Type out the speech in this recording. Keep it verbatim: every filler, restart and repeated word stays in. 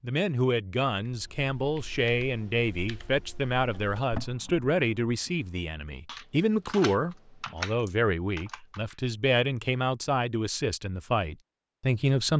The men who had guns, Campbell, Shea, and Davy, fetched them out of their huts and stood ready to receive the enemy. Even McClure, although very weak, left his bed and came outside to assist in the fight, thinking of something